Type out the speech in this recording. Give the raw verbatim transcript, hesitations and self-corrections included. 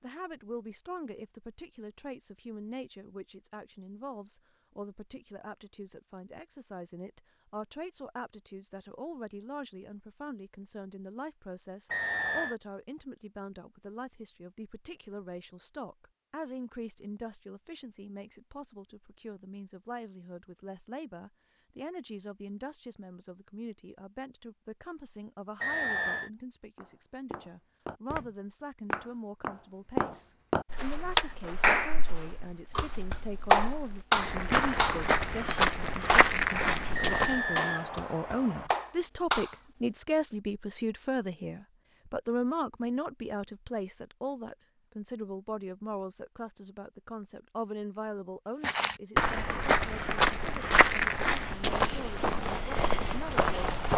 The habit will be stronger if the particular traits of human nature which its action involves, or the particular aptitudes that find exercise in it, are traits or aptitudes that are already largely and profoundly concerned in the life process, or that are intimately bound up with the life history of the particular racial stock. As increased industrial efficiency makes it possible to procure the means of livelihood with less labor, the energies of the industrious members of the community are bent to the compassing of a higher result in conspicuous expenditure, rather than slackened to a more comfortable pace. In the latter case, the sanctuary and its fittings take on more of the function given to goods destined to the conspicuous consumption of a temporary master or owner. This topic need scarcely be pursued further here, but the remark may not be out of place that all that considerable body of morals that clusters about the concept of an inviolable ownership is itself a psychological facility of its own more assuredly than the in other words,